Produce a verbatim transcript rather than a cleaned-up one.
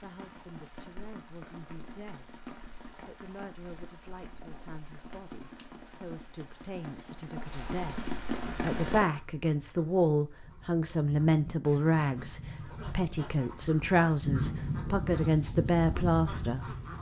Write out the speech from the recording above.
The husband of Therese was indeed dead, but the murderer would have liked to have found his body so as to obtain the certificate of death. At the back, against the wall, hung some lamentable rags, petticoats and trousers, puckered against the bare plaster.